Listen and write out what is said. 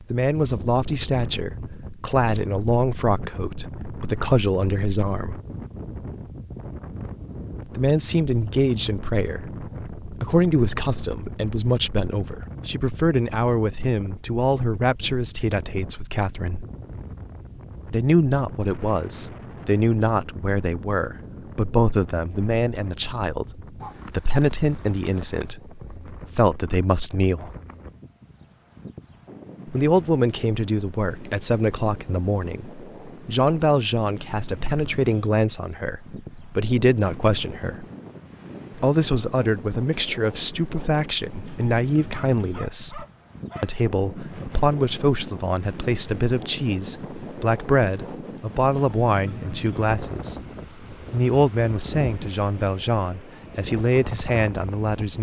The man was of lofty stature, clad in a long frock coat, with a cudgel under his arm. The man seemed engaged in prayer, according to his custom, and was much bent over. She preferred an hour with him to all her rapturous tête-à-têtes with Catherine. They knew not what it was, they knew not where they were, but both of them, the man and the child, the penitent and the innocent, felt that they must kneel. When the old woman came to do the work at 7 o'clock in the morning, Jean Valjean cast a penetrating glance on her, but he did not question her. All this was uttered with a mixture of stupefaction and naive kindliness. A table, upon which Fauchelevent had placed a bit of cheese, black bread, a bottle of wine, and 2 glasses, and the old man was saying to Jean Valjean, as he laid his hand on the latter's